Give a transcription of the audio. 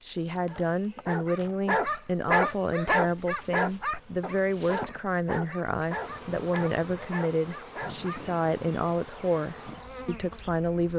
She had done, unwittingly, an awful and terrible thing, the very worst crime in her eyes that woman ever committed. She saw it in all its horror. She took final leave